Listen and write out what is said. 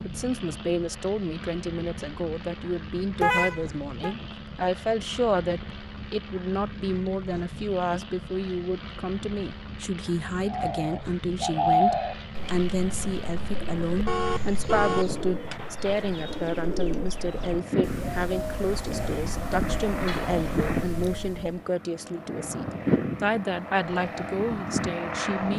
But since Miss Bayless told me 20 minutes ago that you had been to her this morning, I felt sure that it would not be more than a few hours before you would come to me. Should he hide again until she went and then see Elphick alone? And Spargo stood staring at her until Mr. Elphick, having closed his doors, touched him on the elbow and motioned him courteously to a seat. "Besides that, I'd like to go," he stared. "She